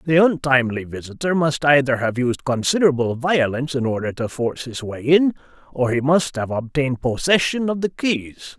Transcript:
The untimely visitor must either have used considerable violence in order to force his way in, or he must have obtained possession of the keys.